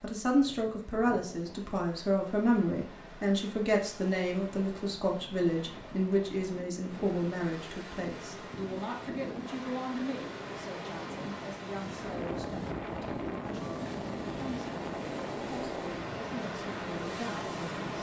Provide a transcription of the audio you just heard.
but a sudden stroke of paralysis deprives her of her memory, and she forgets the name of the little Scotch village in which Ismay's informal marriage took place. "You will not forget that you belong to me," said Johnson, as the young slayer stepped from the table. "I shall remember it. Promise me." Of course I will. Isn't that so very without, Perkins?